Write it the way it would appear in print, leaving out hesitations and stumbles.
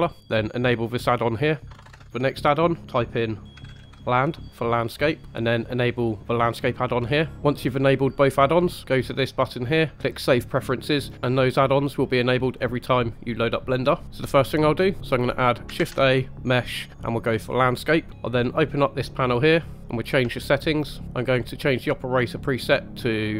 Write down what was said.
then enable this add-on here. The next add-on, type in land for landscape, and then enable the landscape add-on here. Once you've enabled both add-ons, go to this button here, click save preferences, and those add-ons will be enabled every time you load up Blender. So the first thing I'll do, so I'm going to add Shift A, mesh, and we'll go for landscape. I'll then open up this panel here, and we'll change the settings. I'm going to change the operator preset to